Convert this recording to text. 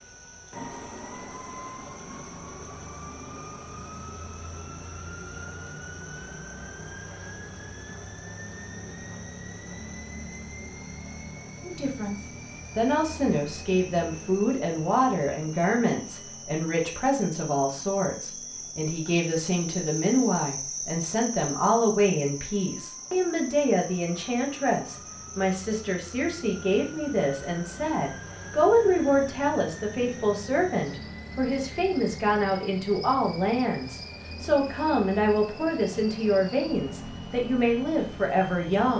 Difference. Then Alcinous gave them food and water and garments and rich presents of all sorts. And he gave the same to the Minuai and sent them all away in peace. I am Medea the enchantress. My sister Circe gave me this and said, "Go and reward Talus the faithful servant, for his fame has gone out into all lands. So come, and I will pour this into your veins, that you may live forever young."